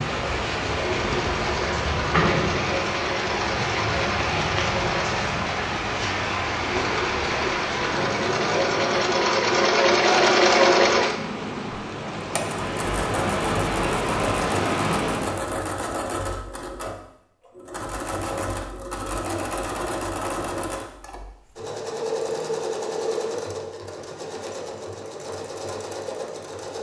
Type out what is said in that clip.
(no speech)